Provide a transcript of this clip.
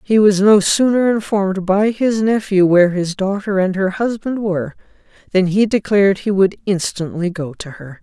He was no sooner informed by his nephew where his daughter and her husband were, than he declared he would instantly go to her.